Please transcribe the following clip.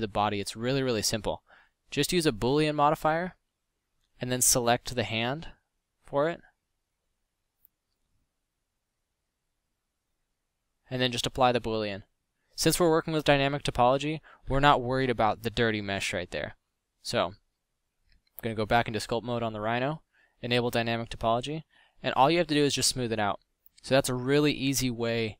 the body. It's really, really simple. Just use a Boolean modifier and then select the hand for it. And then just apply the Boolean. Since we're working with dynamic topology, we're not worried about the dirty mesh right there. So I'm going to go back into sculpt mode on the Rhino, enable dynamic topology, and all you have to do is just smooth it out. So that's a really easy way